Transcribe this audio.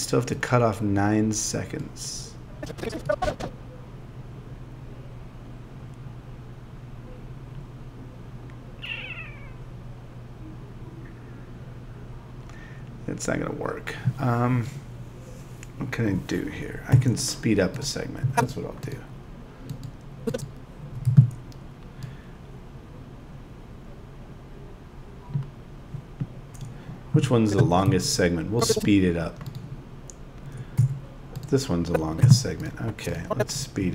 Still have to cut off 9 seconds. It's not gonna work. What can I do here? I can speed up a segment. That's what I'll do. Which one's the longest segment? We'll speed it up. This one's the longest segment. Okay, let's speed